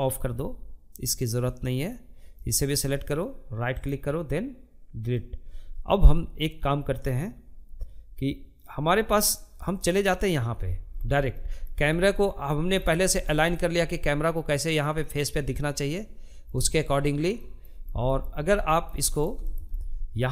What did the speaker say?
Of कर दो, इसकी ज़रूरत नहीं है। इसे भी सेलेक्ट करो, राइट क्लिक करो, देन डिलीट। अब हम एक काम करते हैं कि हमारे पास हम चले जाते हैं यहाँ पे डायरेक्ट कैमरा को हमने पहले से अलाइन कर लिया कि कैमरा को कैसे यहाँ पे फेस पे दिखना चाहिए उसके अकॉर्डिंगली। और अगर आप इसको